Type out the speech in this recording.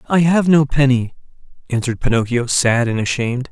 "I have no penny," answered Pinocchio, sad and ashamed.